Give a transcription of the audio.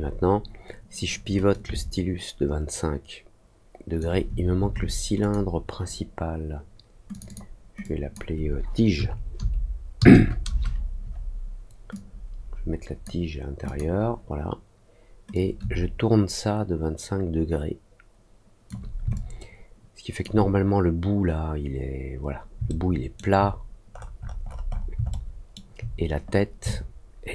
Maintenant, si je pivote le stylus de 25 degrés, il me manque le cylindre principal. Je vais l'appeler tige. Je vais mettre la tige à l'intérieur, voilà. Et je tourne ça de 25 degrés. Ce qui fait que normalement le bout là, il est voilà, le bout il est plat et la tête elle